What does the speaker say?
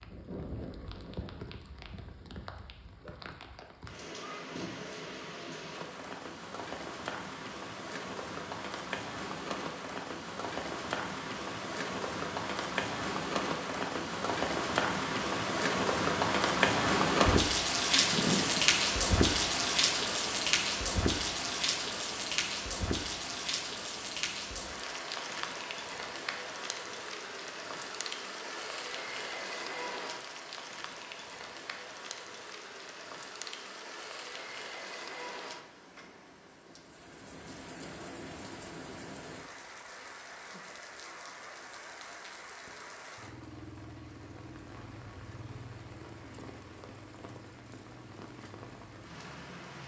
(no speech)